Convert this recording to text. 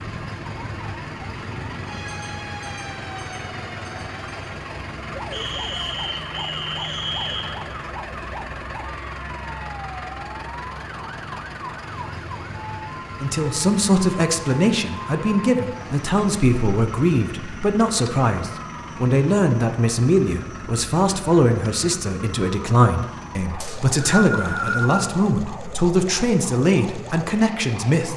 Until some sort of explanation had been given, the townspeople were grieved but not surprised when they learned that Miss Amelia was fast following her sister into a decline. But a telegram at the last moment told of trains delayed and connections missed.